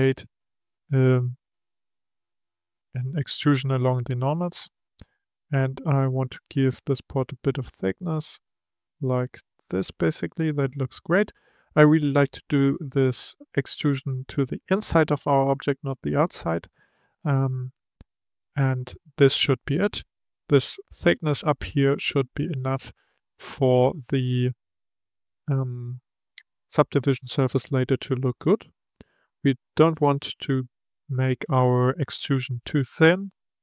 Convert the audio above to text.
create an extrusion along the normals, and I want to give this part a bit of thickness like this. Basically, that looks great. I really like to do this extrusion to the inside of our object, not the outside. And this should be it. This thickness up here should be enough for the subdivision surface later to look good. We don't want to make our extrusion too thin,